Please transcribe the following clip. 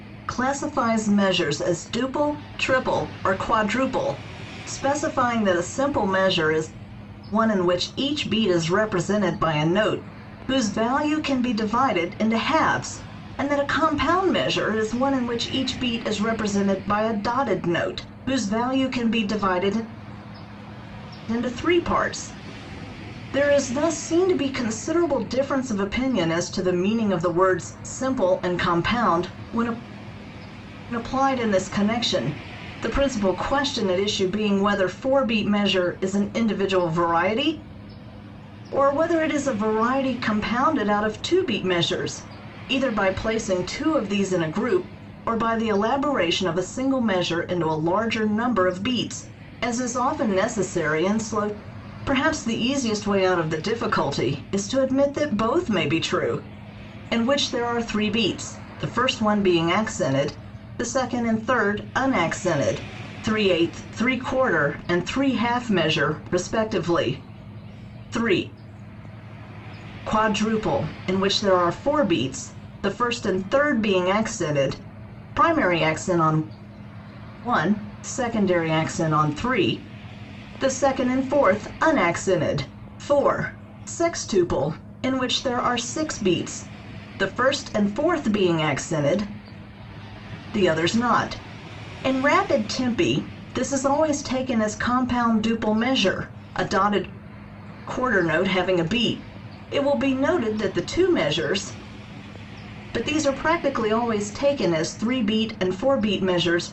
classifies measures as duple, triple, or quadruple, specifying that a simple measure is one in which each beat is represented by a note whose value can be divided into halves, and that a compound measure is one in which each beat is represented by a dotted note whose value can be divided into 3 parts. There is thus seen to be considerable difference of opinion as to the meaning of the words simple and compound when applied in this connection, the principal question at issue being whether 4-beat measure is an individual variety or whether it is a variety compounded out of 2-beat measures, either by placing 2 of these in a group or by the elaboration of a single measure into a larger number of beats, as is often necessary and slow. Perhaps the easiest way out of the difficulty is to admit that both may be true, in which there are 3 beats, the first one being accented, the second and third unaccented, 3/8, 3/4, and 3/2 measure, respectively. 3. Quadruple, in which there are 4 beats, the first and third being accented, primary accent on 1, secondary accent on 3, the second and fourth unaccented. 4. Sextuple, in which there are 6 beats, the first and fourth being accented, the others not. In rapid tempi, this is always taken as compound duple measure, a dotted quarter note having a beat. It will be noted that the 2 measures, but these are practically always taken as 3-beat and 4-beat measures